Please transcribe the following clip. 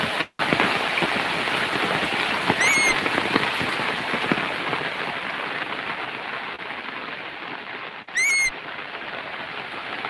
(no speech)